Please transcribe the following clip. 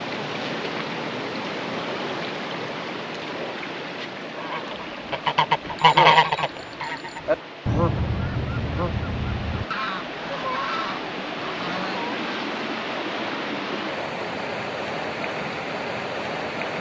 (no speech)